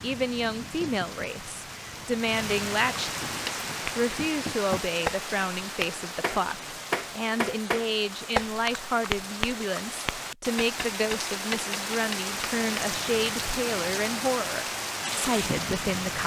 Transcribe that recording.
even young female wraiths, demanding latchkeys, refuse to obey the frowning face of the clock, and engage in light-hearted jubilance to make the ghost of Mrs. Grundy turn a shade paler in horror, sighted within the